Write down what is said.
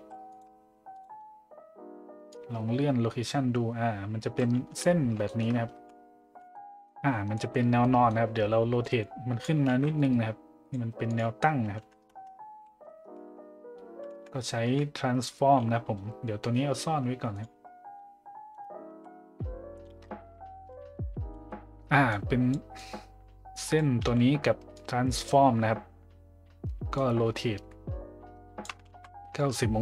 ลองเลื่อนโลเคชันดูมันจะเป็นเส้นแบบนี้นะครับมันจะเป็นแนวนอนนะครับเดี๋ยวเราโรเตทมันขึ้นมานิดนึงนะครับมันเป็นแนวตั้งนะครับก็ใช้ transform นะผมเดี๋ยวตัวนี้เอาซ่อนไว้ก่อนครับเป็นเส้นตัวนี้กับ transform นะครับก็โรเตท90